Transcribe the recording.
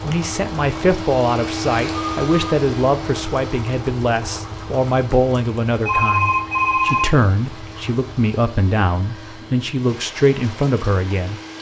When he sent my 5th ball out of sight, I wished that his love for swiping had been less, or my bowling of another kind. She turned, she looked me up and down, then she looked straight in front of her again.